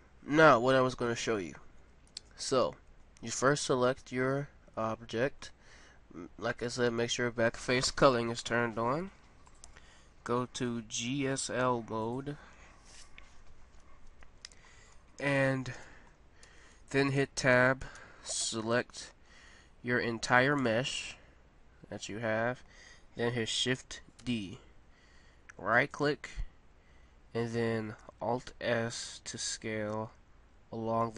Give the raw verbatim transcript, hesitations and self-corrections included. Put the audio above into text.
Now, what I was going to show you. So, you first select your object. Like I said, make sure back face culling is turned on. Go to G S L mode. And then hit tab. Select your entire mesh that you have. Then hit shift D. Right click. And then alt S to scale along